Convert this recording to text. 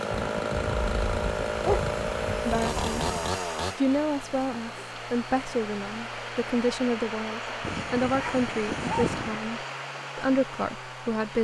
You know as well as, and better than I, the condition of the world, and of our country at this time. Under Clark, who had been